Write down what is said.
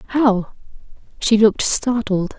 How? She looked startled.